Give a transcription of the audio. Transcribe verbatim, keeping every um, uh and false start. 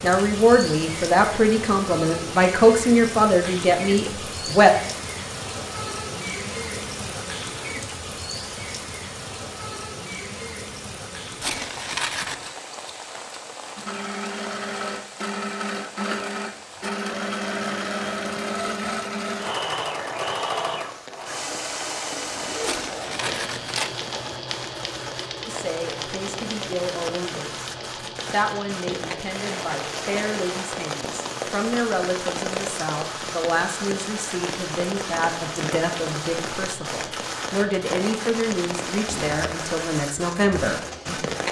Now reward me for that pretty compliment by coaxing your father to get me wet. Say face to be ill or wounded. That one may be tended by fair ladies' hands. From their relatives in the South, the last news received had been that of the death of Dick Percival, nor did any further news reach there until the next November.